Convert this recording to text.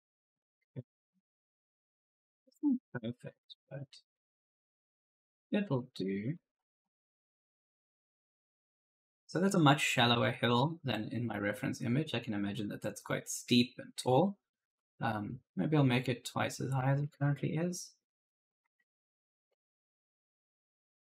It's not perfect, but it'll do. So that's a much shallower hill than in my reference image. I can imagine that that's quite steep and tall. Maybe I'll make it twice as high as it currently is.